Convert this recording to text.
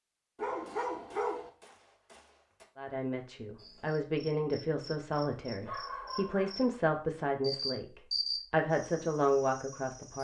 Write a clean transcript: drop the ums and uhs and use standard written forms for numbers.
Glad I met you. I was beginning to feel so solitary. He placed himself beside Miss Lake. I've had such a long walk across the park.